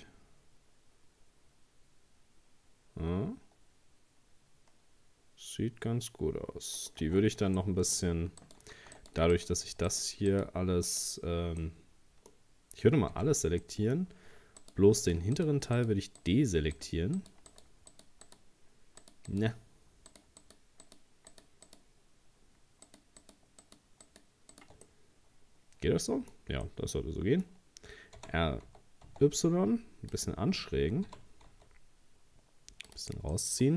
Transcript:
Ja. Sieht ganz gut aus. Die würde ich dann noch ein bisschen, dadurch, dass ich das hier alles, ich würde mal alles selektieren. Bloß den hinteren Teil würde ich deselektieren. Ne. Geht das so? Ja, das sollte so gehen. RY, ein bisschen anschrägen. Ein bisschen rausziehen.